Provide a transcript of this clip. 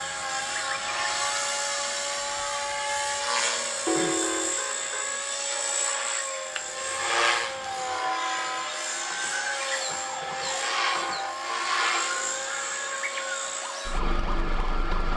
(no speech)